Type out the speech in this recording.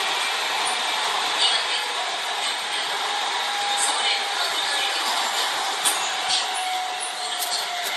(no speech)